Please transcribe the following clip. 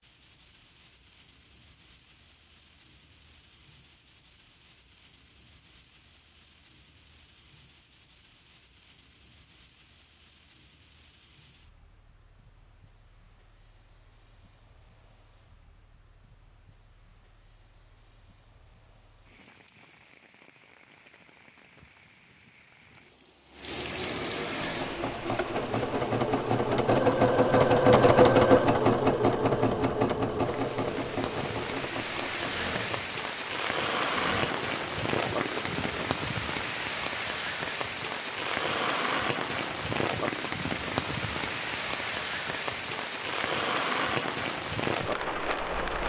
(no speech)